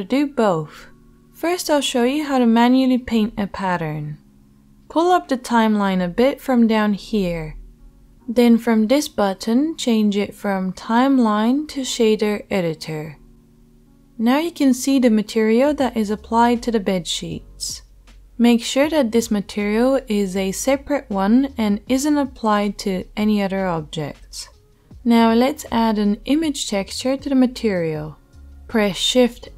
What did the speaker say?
do both. First, I'll show you how to manually paint a pattern. Pull up the timeline a bit from down here. Then from this button, change it from Timeline to Shader Editor. Now you can see the material that is applied to the bed sheets. Make sure that this material is a separate one and isn't applied to any other objects. Now let's add an image texture to the material. Press Shift